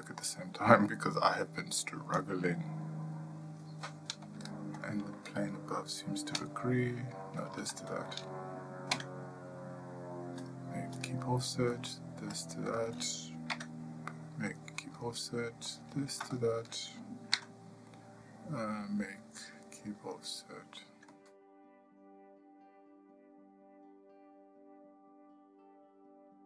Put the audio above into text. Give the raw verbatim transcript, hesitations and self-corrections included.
at the same time because I have been struggling. And the plane above seems to agree. No, this to that. Make keep offset, this to that. Make keep offset, this to that. Uh, make keep offset.